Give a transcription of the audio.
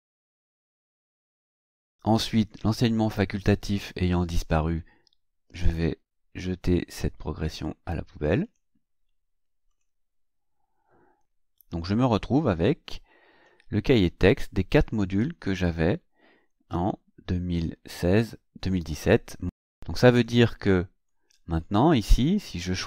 Ensuite, l'enseignement facultatif ayant disparu, je vais jeter cette progression à la poubelle. Donc je me retrouve avec le cahier de texte des 4 modules que j'avais en 2016-2017. Donc ça veut dire que maintenant, ici, si je choisis